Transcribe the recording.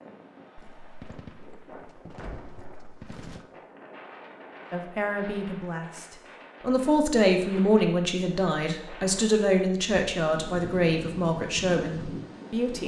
Of Araby the Blessed. On the 4th day from the morning when she had died, I stood alone in the churchyard by the grave of Margaret Sherwin. Beauty